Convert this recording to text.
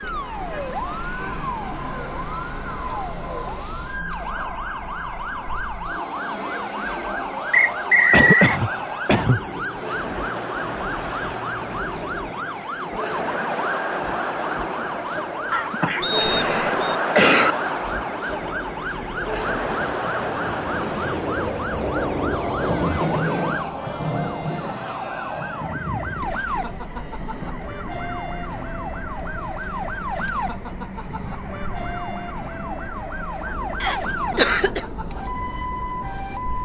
(no speech)